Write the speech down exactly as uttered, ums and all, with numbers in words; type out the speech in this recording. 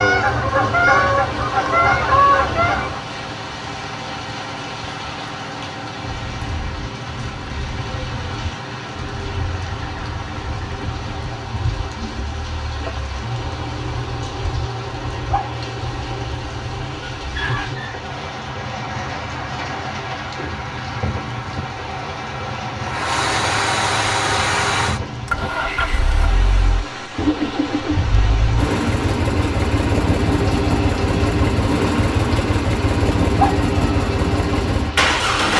(no speech)